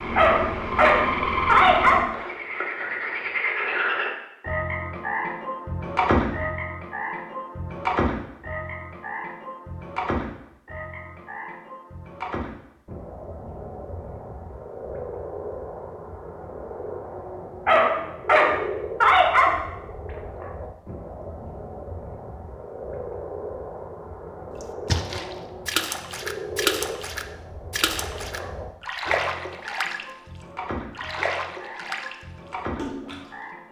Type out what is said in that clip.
(no speech)